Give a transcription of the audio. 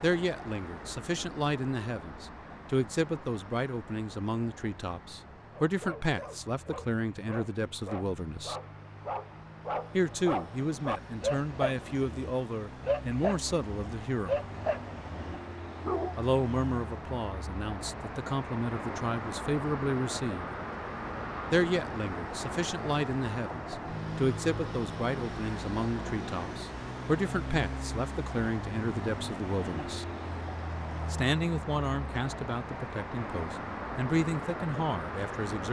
There yet lingered sufficient light in the heavens to exhibit those bright openings among the treetops, where different paths left the clearing to enter the depths of the wilderness. Here, too, he was met and turned by a few of the older and more subtle of the Huron. A low murmur of applause announced that the compliment of the tribe was favorably received. There yet lingered sufficient light in the heavens to exhibit those bright openings among the treetops, where different paths left the clearing to enter the depths of the wilderness. Standing with one arm cast about the protecting post, and breathing thick and hard after his exertions,